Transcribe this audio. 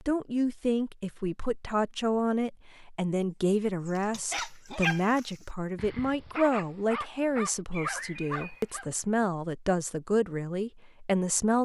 Don't you think if we put Tacho on it and then gave it a rest, the magic part of it might grow like hair is supposed to do? It's the smell that does the good, really, and the smell